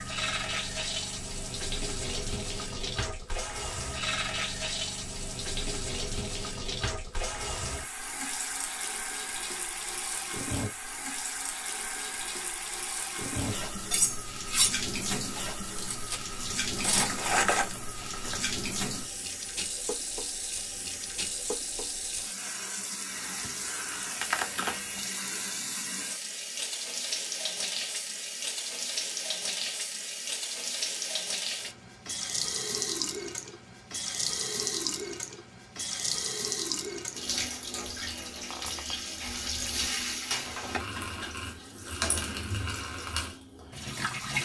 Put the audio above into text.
(no speech)